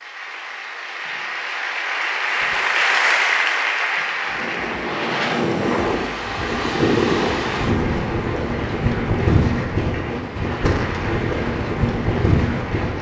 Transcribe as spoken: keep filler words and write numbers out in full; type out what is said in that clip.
(no speech)